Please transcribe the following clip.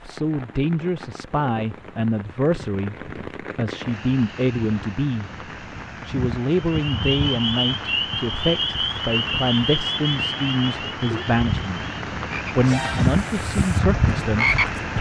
So dangerous a spy and adversary as she deemed Edwin to be, she was labouring day and night to effect by clandestine schemes his banishment, when an unforeseen circumstance